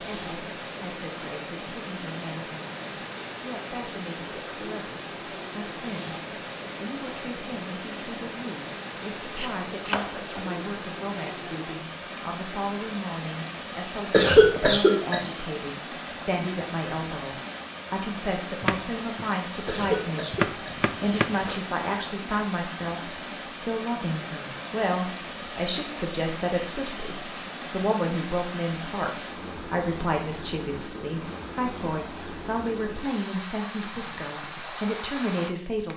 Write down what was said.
Okay, that's so great. You're keeping her hair up. You are fascinated with clothes. A friend. And you will treat him as you treated me, in surprise at answer to my work of romance greeting on the following morning, and so pale and agitated, standing at my elbow. I confess that my frame of mind surprised me, inasmuch as I actually found myself still loving her. Well, I shouldn't suggest that of Circe, the woman who broke men's hearts, I replied mischievously. Typhoid, while we were playing in San Francisco, and it terminated fatally.